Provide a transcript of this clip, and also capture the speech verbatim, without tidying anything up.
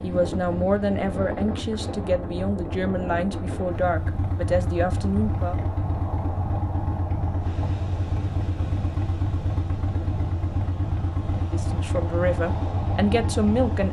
He was now more than ever anxious to get beyond the German lines before dark, but as the afternoon passed, distance from the river, and get some milk and